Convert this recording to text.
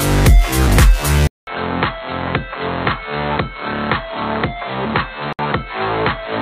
(no speech)